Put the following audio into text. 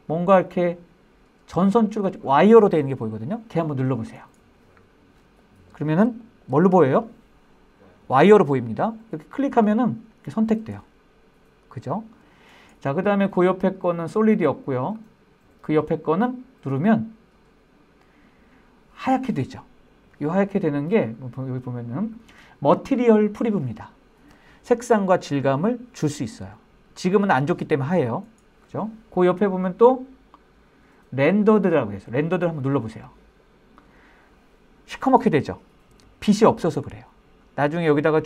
뭔가 이렇게 전선줄같이 와이어로 되어 있는 게 보이거든요. 걔 한번 눌러보세요. 그러면은 뭘로 보여요? 와이어로 보입니다. 이렇게 클릭하면은 이렇게 선택돼요. 그죠? 자, 그 다음에 그 옆에 거는 솔리드였고요. 그 옆에 거는 누르면 하얗게 되죠. 이 하얗게 되는 게 여기 보면은 머티리얼 프리뷰입니다. 색상과 질감을 줄 수 있어요. 지금은 안 줬기 때문에 하얘요. 그죠? 그 옆에 보면 또 렌더드라고 해서 렌더드 한번 눌러보세요. 시커멓게 되죠. 빛이 없어서 그래요. 나중에 여기다가